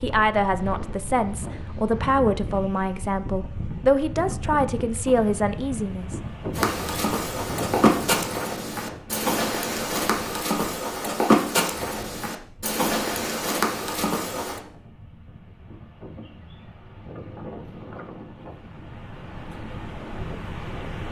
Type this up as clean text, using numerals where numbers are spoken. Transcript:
He either has not the sense or the power to follow my example, though he does try to conceal his uneasiness.